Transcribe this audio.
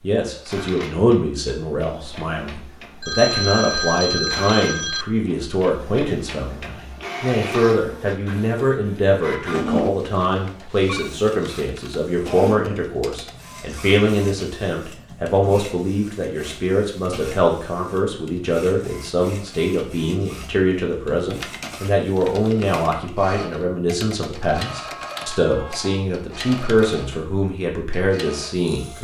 Yes, since you have known me, said Morrel, smiling, but that cannot apply to the time previous to our acquaintance, Valentine. Nay, further, have you never endeavored to recall the time, place, and circumstances of your former intercourse, and failing in this attempt, have almost believed that your spirits must have held converse with each other in some state of being anterior to the present, and that you are only now occupied in a reminiscence of the past? Stowe, seeing that the two persons for whom he had prepared this scene